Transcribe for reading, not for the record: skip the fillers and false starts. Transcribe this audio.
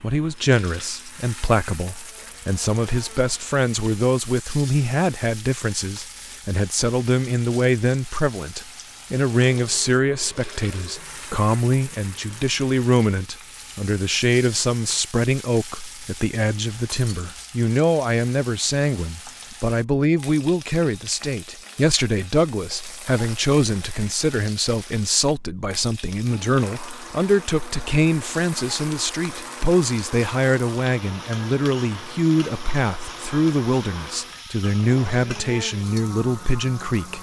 But he was generous and placable, and some of his best friends were those with whom he had had differences, and had settled them in the way then prevalent, in a ring of serious spectators, calmly and judicially ruminant, under the shade of some spreading oak at the edge of the timber. You know I am never sanguine, but I believe we will carry the state. Yesterday Douglas, having chosen to consider himself insulted by something in the journal, undertook to cane Francis in the street. Posies they hired a wagon and literally hewed a path through the wilderness to their new habitation near Little Pigeon Creek.